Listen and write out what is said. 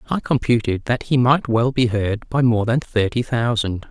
I computed that he might well be heard by more than 30,000.